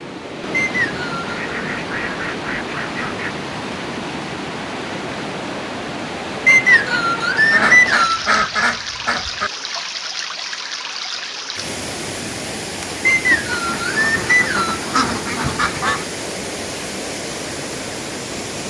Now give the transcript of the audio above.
(no speech)